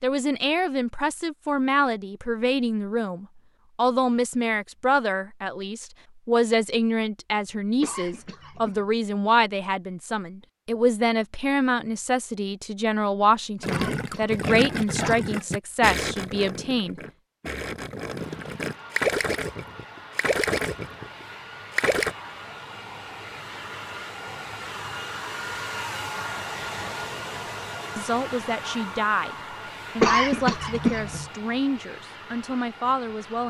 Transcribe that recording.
There was an air of impressive formality pervading the room. Although Miss Merrick's brother, at least, was as ignorant as her nieces of the reason why they had been summoned. It was then of paramount necessity to General Washington that a great and striking success should be obtained. The result was that she died, and I was left to the care of strangers until my father was well